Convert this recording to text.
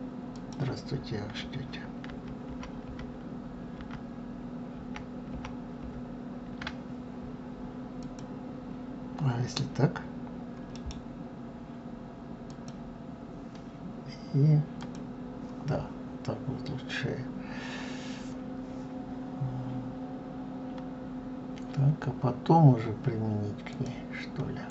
Здравствуйте, ваш тетя. А если так? И да, так будет лучше. Так, а потом уже применить к ней, что ли.